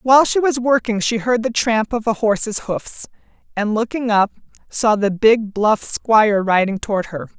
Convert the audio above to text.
While she was working, she heard the tramp of a horse's hoofs, and looking up, saw the big, bluff squire riding toward her.